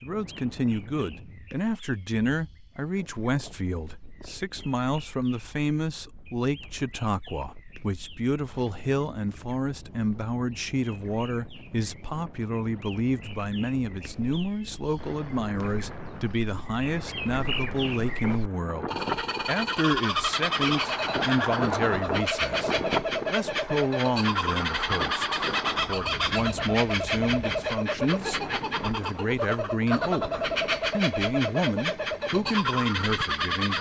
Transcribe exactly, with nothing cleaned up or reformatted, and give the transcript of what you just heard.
The roads continue good, and after dinner I reach Westfield, six miles from the famous Lake Chautauqua, which beautiful hill and forest embowered sheet of water is popularly believed by many of its numerous local admirers to be the highest navigable lake in the world. After its second involuntary recess, less prolonged than the first, the court has once more resumed its functions under the great evergreen oak, and being woman, who can blame her for giving